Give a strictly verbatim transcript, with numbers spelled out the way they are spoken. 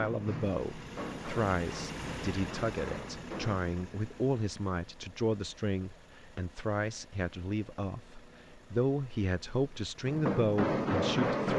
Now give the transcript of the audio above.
of the bow. Thrice did he tug at it, trying with all his might to draw the string, and thrice he had to leave off, though he had hoped to string the bow and shoot through